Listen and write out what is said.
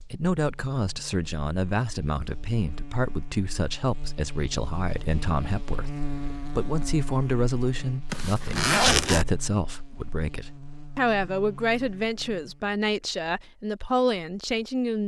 It no doubt caused Sir John a vast amount of pain to part with two such helps as Rachel Hyde and Tom Hepworth. But once he formed a resolution, nothing, death itself, would break it. However, with great adventures by nature and Napoleon changing the